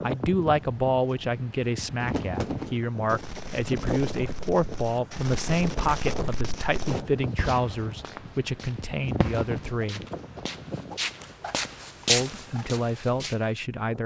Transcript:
I do like a ball which I can get a smack at, he remarked as he produced a fourth ball from the same pocket of his tightly fitting trousers which had contained the other 3. Until I felt that I should either